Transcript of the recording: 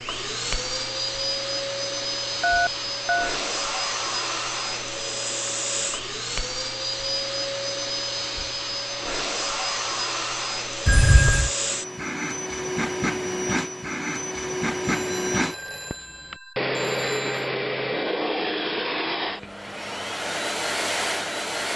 (no speech)